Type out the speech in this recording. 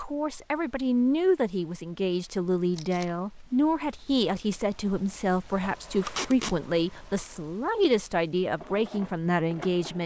course everybody knew that he was engaged to Lily Dale, nor had he, as he said to himself perhaps too frequently, the slightest idea of breaking from that engagement.